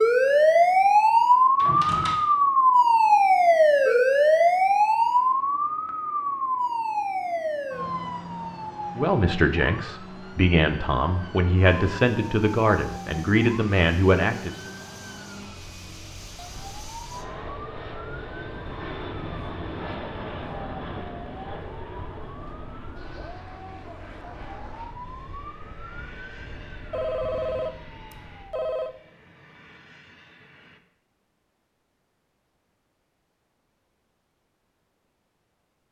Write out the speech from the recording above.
"Well, Mr. Jenks," began Tom, when he had descended to the garden and greeted the man who had acted.